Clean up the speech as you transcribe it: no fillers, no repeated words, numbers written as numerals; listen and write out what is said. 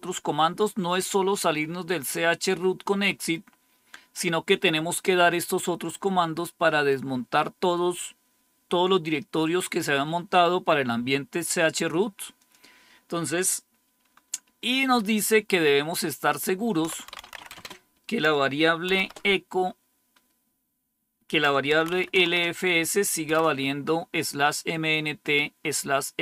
otros comandos. No es solo salirnos del chroot con exit, sino que tenemos que dar estos otros comandos para desmontar todos los directorios que se habían montado para el ambiente chroot. Entonces, y nos dice que debemos estar seguros que la variable echo, que la variable LFS siga valiendo /mnt/.